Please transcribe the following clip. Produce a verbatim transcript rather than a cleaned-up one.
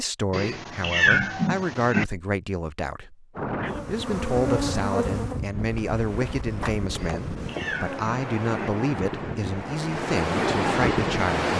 This story, however, I regard with a great deal of doubt. It has been told of Saladin and many other wicked and famous men, but I do not believe it is an easy thing to frighten a child